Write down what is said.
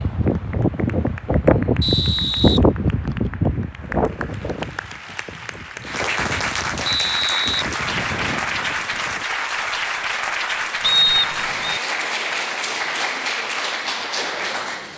(no speech)